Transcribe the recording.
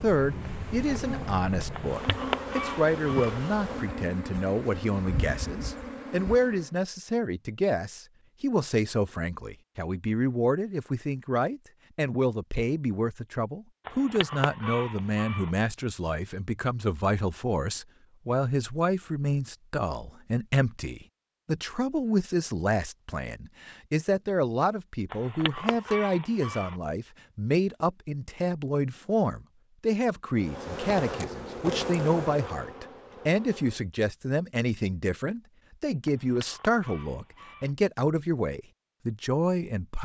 Third, it is an honest book. Its writer will not pretend to know what he only guesses, and where it is necessary to guess, he will say so frankly. Shall we be rewarded if we think right? And will the pay be worth the trouble? Who does not know the man who masters life and becomes a vital force, while his wife remains dull and empty? The trouble with this last plan is that there are a lot of people who have their ideas on life made up in tabloid form. They have creeds and catechisms which they know by heart, and if you suggest to them anything different, they give you a startled look and get out of your way. The joy and